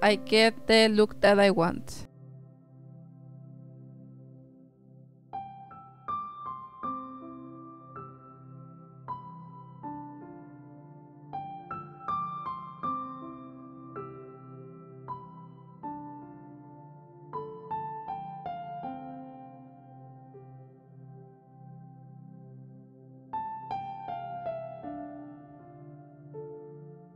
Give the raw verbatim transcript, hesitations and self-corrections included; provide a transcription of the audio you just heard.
I get the look that I want.